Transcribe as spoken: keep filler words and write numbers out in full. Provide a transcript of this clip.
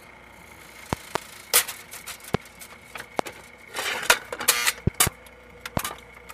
(no speech)